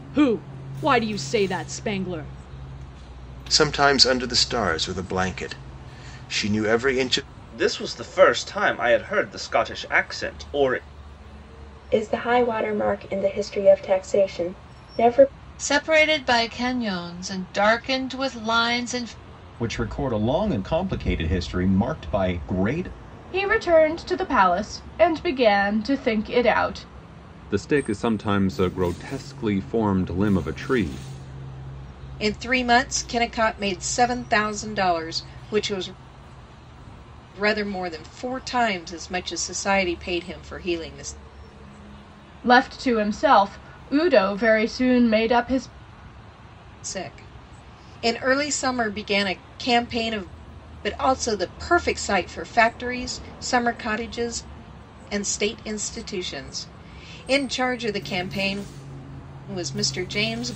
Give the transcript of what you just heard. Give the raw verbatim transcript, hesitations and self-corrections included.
Who? Why do you say that, Spangler? Sometimes under the stars with a blanket. She knew every inch of... This was the first time I had heard the Scottish accent, or... Is the high water mark in the history of taxation. Never... Separated by canyons and darkened with lines and... which record a long and complicated history marked by great... He returned to the palace and began to think it out. The stick is sometimes a grotesquely formed limb of a tree. In three months, Kennicott made seven thousand dollars, which was rather more than four times as much as society paid him for healing this. Left to himself, Udo very soon made up his sick. In early summer began a campaign of, but also the perfect site for factories, summer cottages, and state institutions. In charge of the campaign was Mister James